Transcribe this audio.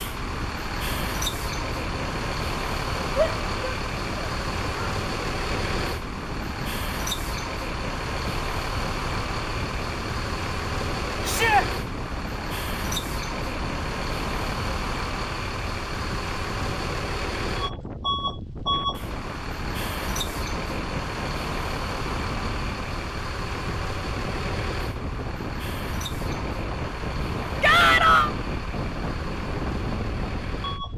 (no speech)